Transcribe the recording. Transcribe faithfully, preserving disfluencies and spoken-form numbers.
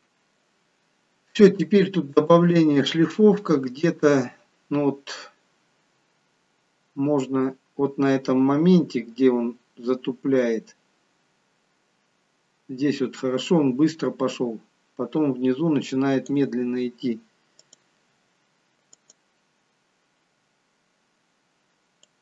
Все, теперь тут добавление, шлифовка где-то, ну вот, можно вот на этом моменте, где он затупляет. Здесь вот хорошо, он быстро пошел. Потом внизу начинает медленно идти.